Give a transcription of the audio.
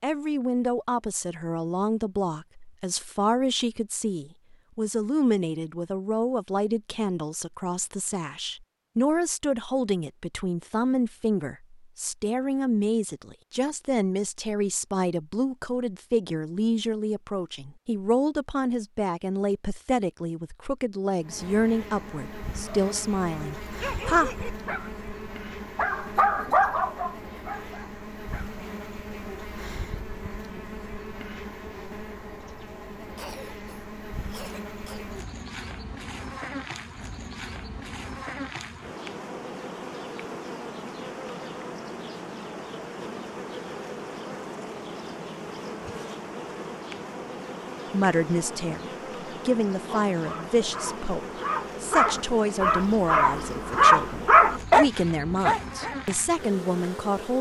Every window opposite her along the block, as far as she could see, was illuminated with a row of lighted candles across the sash. Nora stood holding it between thumb and finger, staring amazedly. Just then Miss Terry spied a blue-coated figure leisurely approaching. He rolled upon his back and lay pathetically with crooked legs yearning upward, still smiling. "Ha!" muttered Miss Terry, giving the fire a vicious poke. Such toys are demoralizing for children, weaken their minds. The second woman caught hold